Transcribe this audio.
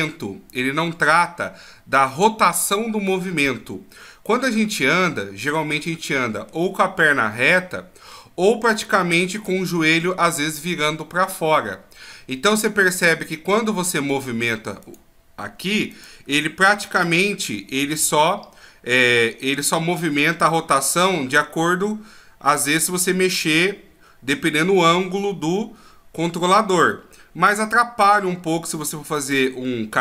Ele não trata da rotação do movimento. Quando a gente anda, geralmente a gente anda ou com a perna reta ou praticamente com o joelho às vezes virando para fora. Então você percebe que quando você movimenta aqui, ele praticamente ele só movimenta a rotação de acordo, às vezes, se você mexer, dependendo do ângulo do controlador. Mas atrapalha um pouco se você for fazer um